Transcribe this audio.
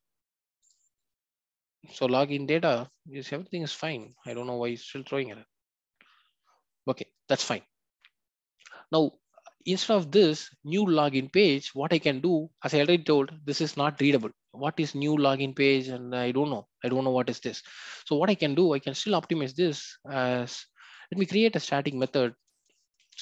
So login data, yes, everything is fine. I don't know why it's still throwing error. Okay, that's fine. Now, instead of this new login page, what I can do, as I already told, this is not readable. What is new login page? And I don't know what is this. So what I can do, I can still optimize this as, let me create a static method